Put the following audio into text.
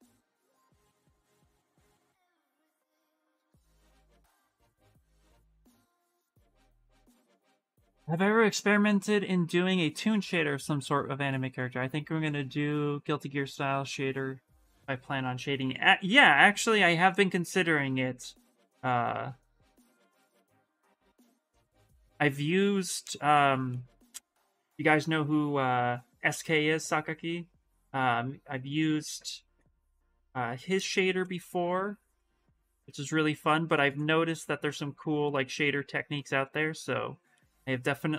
Have I ever experimented in doing a toon shader of some sort of anime character? I think we're going to do Guilty Gear style shader. I plan on shading it. Yeah, actually, I have been considering it. I've used... you guys know who SK is, Sakaki? I've used his shader before, which is really fun, but I've noticed that there's some cool like shader techniques out there, so I have definitely